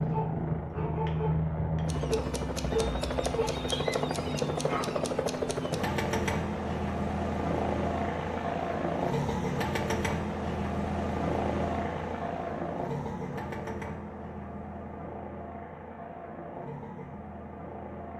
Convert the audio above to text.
(no speech)